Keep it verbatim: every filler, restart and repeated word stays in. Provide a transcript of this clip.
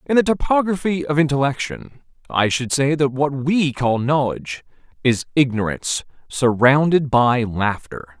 In the topography of intellection, I should say that what we call knowledge is ignorance surrounded by laughter.